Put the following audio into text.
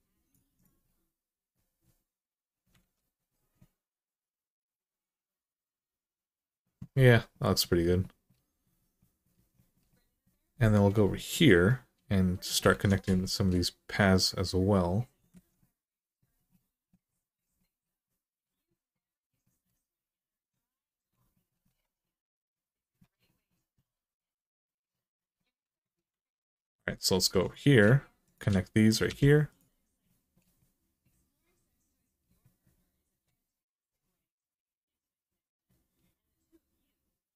Yeah, that's pretty good. And then we'll go over here and start connecting some of these paths as well. Alright, so let's go over here, connect these right here.